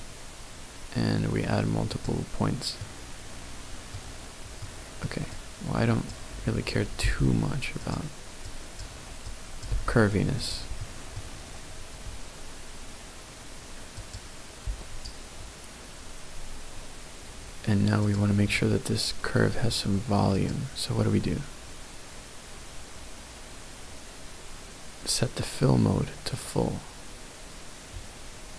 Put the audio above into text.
and we add multiple points. Okay, well, I don't really care too much about curviness. And now we want to make sure that this curve has some volume. So what do? Set the fill mode to full.